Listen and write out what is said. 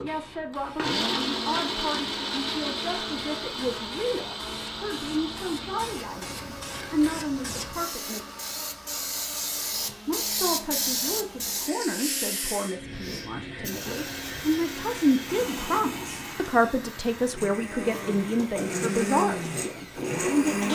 Yes, said Robert, the odd party should feel just as if it was real, her being so jolly out of it, and not only the carpet makes. My stall touches yours at the corner, said poor Miss Peeweemosh timidly, and my cousin did promise the carpet to take us where we could get Indian things for bazaars.